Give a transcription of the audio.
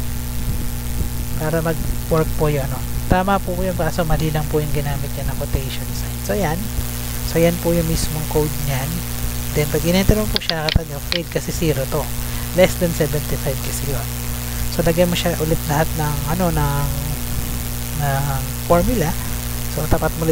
para mag-work po yun. Tama po yun, kaso mali lang po yung ginamit niya na quotation sign. So yan. So yan po yung mismong code niyan. Then pag in-enter mo po siya, nakita nyo, failed kasi 0 to. Less than 75 kasi yun. So lagyan mo siya ulit lahat ng ng formula. So tapat mo